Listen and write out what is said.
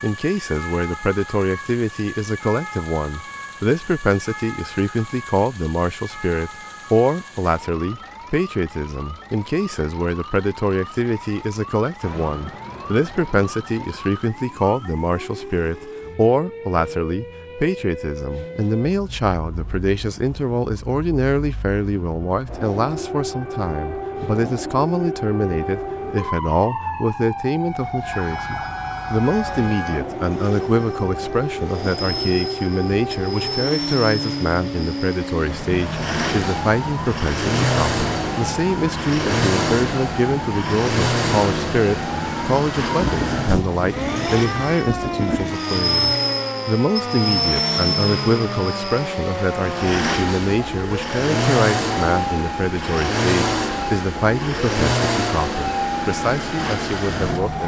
In cases where the predatory activity is a collective one, this propensity is frequently called the martial spirit, or, latterly, patriotism. In cases where the predatory activity is a collective one, this propensity is frequently called the martial spirit, or, latterly, patriotism. In the male child, the predaceous interval is ordinarily fairly well marked and lasts for some time, but it is commonly terminated, if at all, with the attainment of maturity. The most immediate and unequivocal expression of that archaic human nature which characterizes man in the predatory stage is the fighting propensity problem. The same is true of the encouragement given to the growth of the college spirit, college athletics, and the like in the higher institutions of learning. The most immediate and unequivocal expression of that archaic human nature which characterizes man in the predatory stage is the fighting propensity problem, precisely as he would have looked